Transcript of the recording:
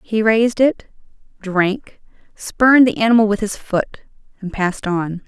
He raised it, drank, spurned the animal with his foot, and passed on.